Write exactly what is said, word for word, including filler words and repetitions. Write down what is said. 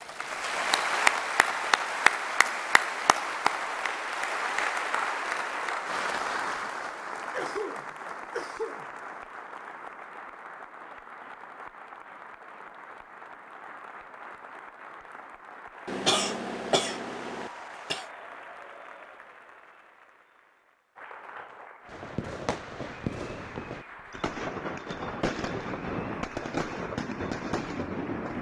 (no speech)